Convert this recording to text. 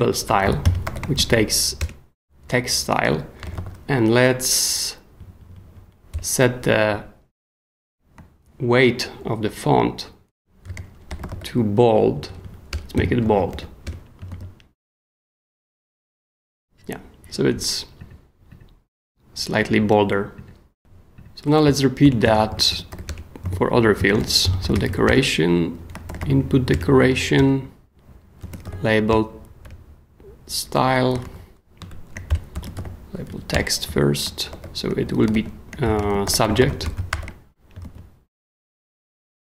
style, which takes text style, and let's set the weight of the font to bold. Let's make it bold. Yeah, so it's slightly bolder. So now let's repeat that for other fields. So decoration, input decoration, label style, label text first, so it will be subject.